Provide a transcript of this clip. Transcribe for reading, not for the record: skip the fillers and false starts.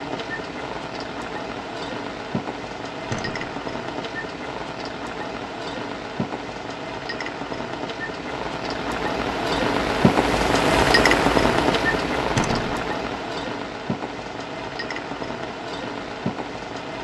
(no speech)